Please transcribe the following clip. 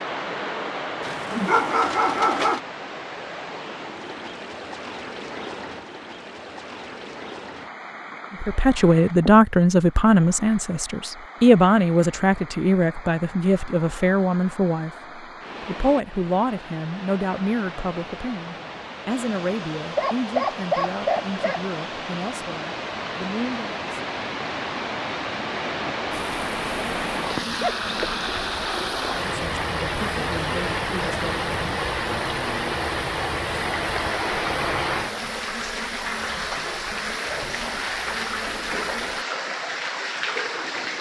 Perpetuated the doctrines of eponymous ancestors. Eabani was attracted to Erech by the gift of a fair woman for wife. The poet who lauded him no doubt mirrored public opinion. As in Arabia, Egypt, and throughout ancient Europe and elsewhere, the moon